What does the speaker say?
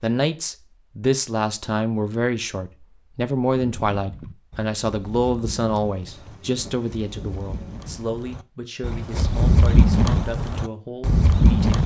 The nights this last time were very short, never more than twilight, and I saw the glow of the sun always, just over the edge of the world. Slowly but surely the small parties formed up into a whole, meeting